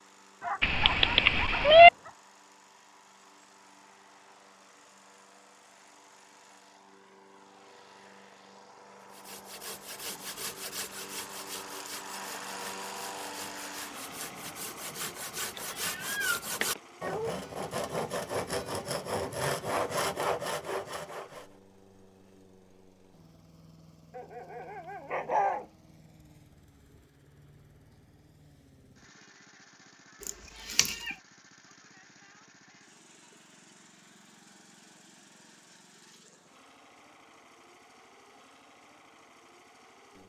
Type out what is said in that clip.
(no speech)